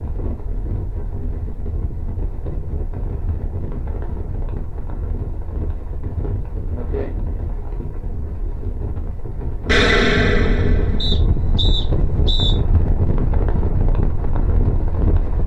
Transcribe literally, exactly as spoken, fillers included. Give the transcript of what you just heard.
(no speech)